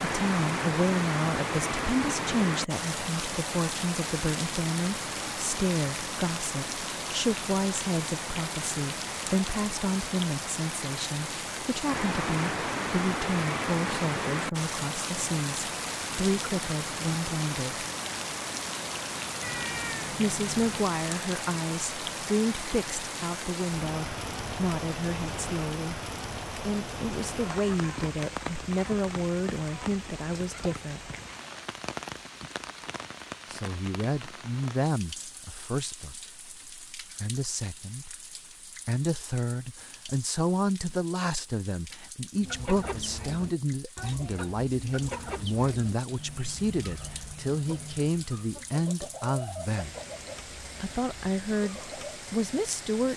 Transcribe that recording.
The town, aware now of the stupendous change that had come to the fortunes of the Burton family, stared, gossiped, shook wise heads of prophecy, then passed on to the next sensation, which happened to be the return of 4 soldiers from across the seas, 3 crippled, 1 blinded. Mrs. McGuire, her eyes streamed fixed out the window, nodded her head slowly. And it was the way you did it, with never a word or a hint that I was different. So he read in them a first book, and a second, and a third, and so on to the last of them, and each book astounded and delighted him more than that which preceded it, till he came to the end of them. I thought I heard... Was Miss Stewart